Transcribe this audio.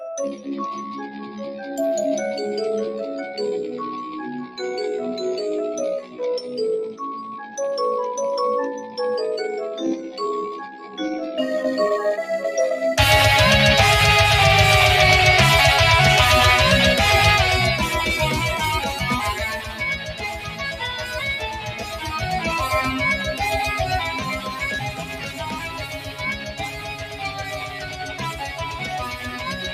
(no speech)